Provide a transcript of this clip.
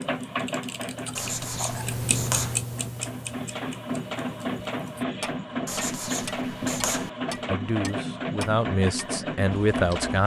Without mists and without sky.